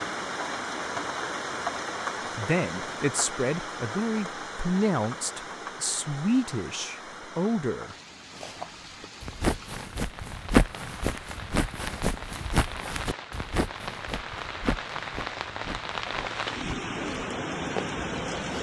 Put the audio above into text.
Then it spread a very pronounced, sweetish odor.